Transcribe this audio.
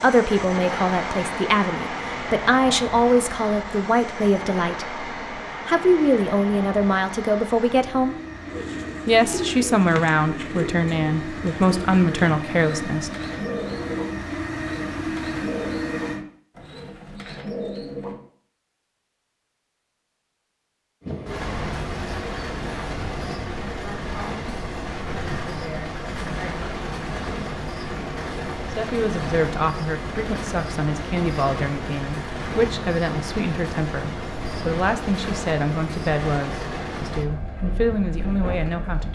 Other people may call that place the Avenue, but I shall always call it the White Way of Delight. Have we really only another mile to go before we get home? Yes, she's somewhere around, returned Anne, with most unmaternal carelessness. Steffi was observed to offer her frequent sucks on his candy ball during the game, which evidently sweetened her temper. So the last thing she said on going to bed was, "Stu, and fiddling is the only way I know how to do."